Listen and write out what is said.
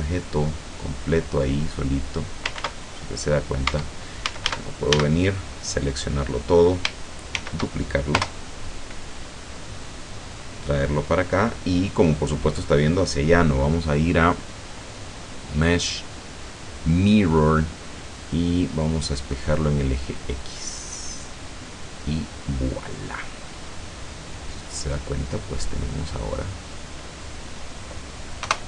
objeto completo ahí solito, si se da cuenta. Puedo venir, seleccionarlo todo, duplicarlo, traerlo para acá, y como por supuesto está viendo hacia allá, no vamos a ir a Mesh, Mirror, y vamos a espejarlo en el eje X, y voilà. Si se da cuenta, pues tenemos ahora